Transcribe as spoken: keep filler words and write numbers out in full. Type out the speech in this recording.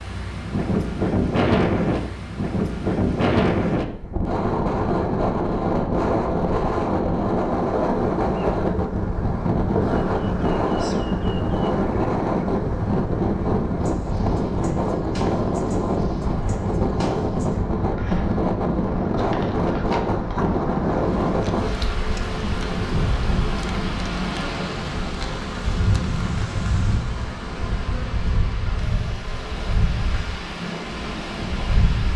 (no speech)